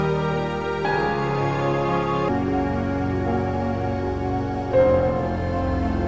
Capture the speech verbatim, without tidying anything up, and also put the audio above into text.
(no speech)